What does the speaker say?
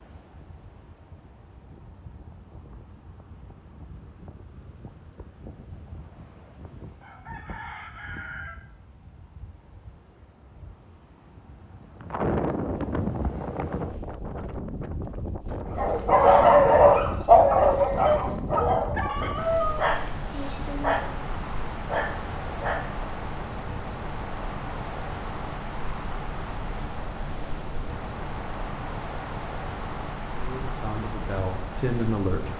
Sound of a bell. Thin and alert.